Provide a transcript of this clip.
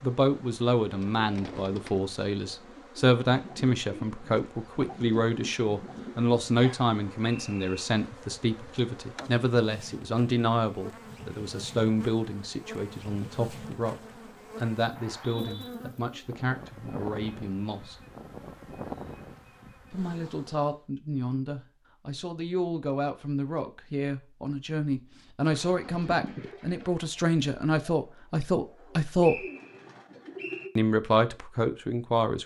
The boat was lowered and manned by the 4 sailors. Servadac, Timoshev and Procope were quickly rowed ashore and lost no time in commencing their ascent of the steep acclivity. Nevertheless, it was undeniable that there was a stone building situated on the top of the rock, and that this building had much the character of an Arabian mosque. My little tartan yonder, I saw the yawl go out from the rock here on a journey, and I saw it come back, and it brought a stranger, and I thought... In reply to Procope's inquiries